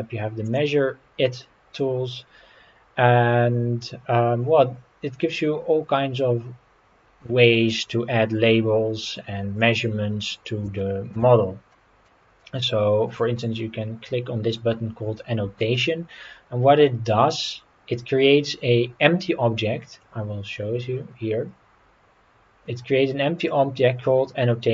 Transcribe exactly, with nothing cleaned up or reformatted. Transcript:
you have the measure it tools, and um, well, it gives you all kinds of ways to add labels and measurements to the model. And so, for instance, you can click on this button called annotation, and what it does, it creates a empty object. I will show it you here. It creates an empty object called annotation.